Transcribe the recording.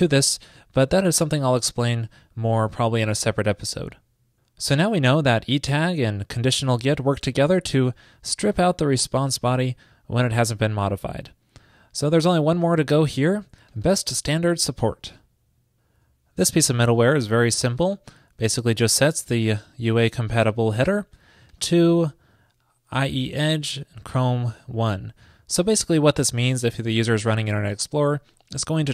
to this, but that is something I'll explain more probably in a separate episode. So now we know that etag and conditional get work together to strip out the response body when it hasn't been modified. So there's only one more to go here, best standard support. This piece of middleware is very simple. Basically just sets the UA compatible header to IE Edge and Chrome 1. So basically what this means, if the user is running Internet Explorer, it's going to